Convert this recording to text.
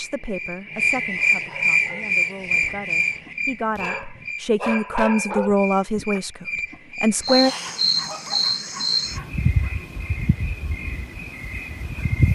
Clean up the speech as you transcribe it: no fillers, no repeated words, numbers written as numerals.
the paper, a second cup of coffee, and a roll of butter, he got up, shaking the crumbs of the roll off his waistcoat, and squaring